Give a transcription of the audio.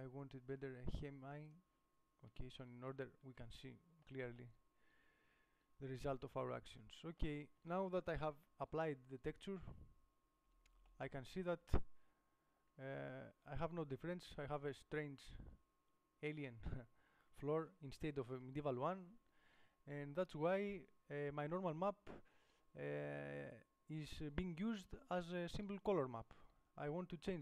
I wanted better HMI. Okay, so in order we can see clearly the result of our actions. Okay, now that I have applied the texture, I can see that I have no difference. I have a strange alien floor instead of a medieval one, and that's why my normal map is being used as a simple color map. I want to change